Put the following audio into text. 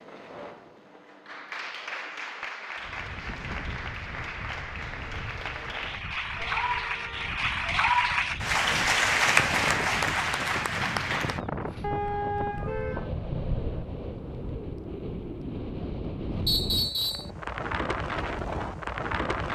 (no speech)